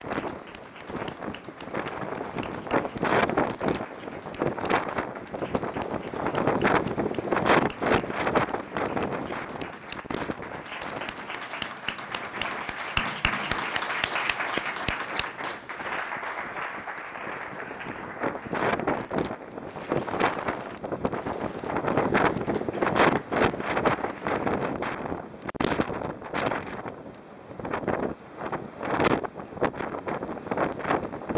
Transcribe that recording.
(no speech)